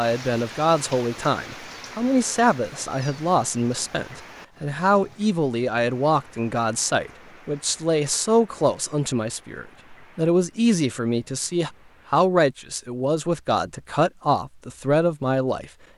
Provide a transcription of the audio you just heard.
I had been of God's holy time, how many Sabbaths I had lost and misspent, and how evilly I had walked in God's sight, which lay so close unto my spirit, that it was easy for me to see how righteous it was with God to cut off the thread of my life,